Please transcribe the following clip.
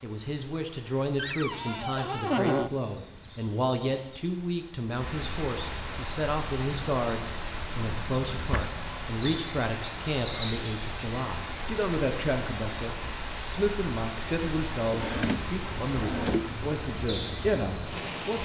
It was his wish to join the troops in time for the great blow, and while yet too weak to mount his horse, he set off with his guards in a close front, and reached Braddock's camp on the 8th of July. Get over that track, Rebecca. Smith and Mac settled themselves in their seat on the river. Voice of Joe. Here now, what's